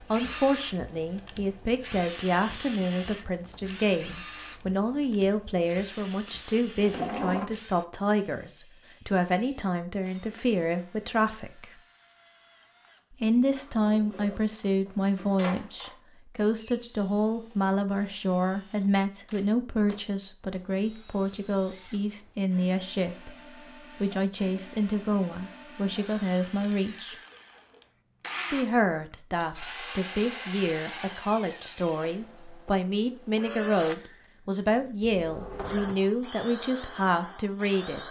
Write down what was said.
Unfortunately, he had picked out the afternoon of the Princeton game, when all the Yale players were much too busy trying to stop Tigers to have any time to interfere with traffic. In this time I pursued my voyage, coasted the whole Malabar shore, and met with no purchase but a great Portugal East India ship, which I chased into Goa, where she got out of my reach. We heard that The Big Year, a College Story by Mead Minigerode was about Yale. We knew that we just had to read it.